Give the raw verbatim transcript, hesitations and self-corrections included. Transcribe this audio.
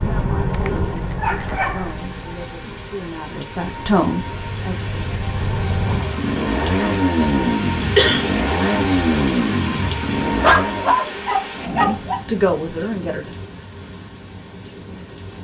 Saxophone delivered to another fat tone as to go with her and get her